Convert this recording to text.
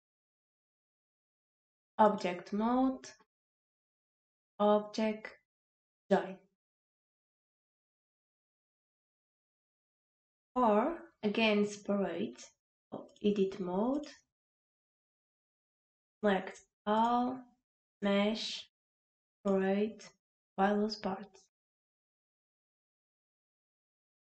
Object mode, object join. Or again separate, edit mode, select all, mesh, separate, by loose parts.